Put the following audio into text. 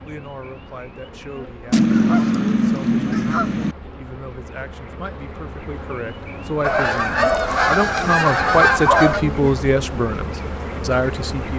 Leonora replied that showed he had no possible selfish reason, even though his actions might be perfectly correct, so I presume. I don't come of quite such good people as the Ashburnhams. Desire to see Peter